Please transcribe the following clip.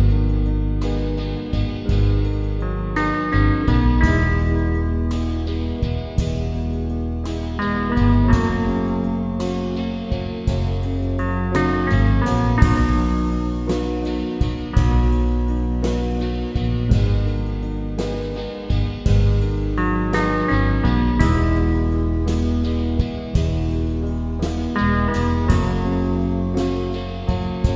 (no speech)